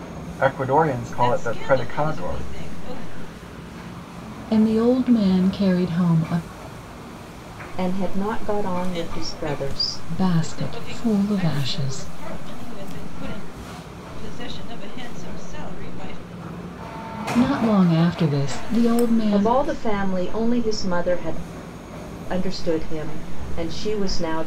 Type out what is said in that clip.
Ecuadorians call it the predicador. And the old man carried home a and had not got on with his brothers basket full of ashes. Not long after this, the old man... Of all the family, only his mother had understood him, and she was now